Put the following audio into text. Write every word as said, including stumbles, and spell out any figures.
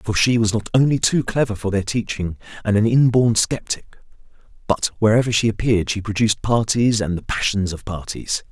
for she was not only too clever for their teaching and an inborn skeptic, but wherever she appeared she produced parties and the passions of parties.